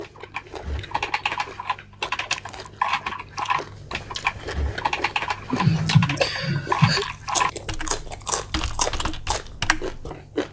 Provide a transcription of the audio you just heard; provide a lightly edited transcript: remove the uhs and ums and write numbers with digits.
(no speech)